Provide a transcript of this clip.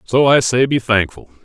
So I say be thankful.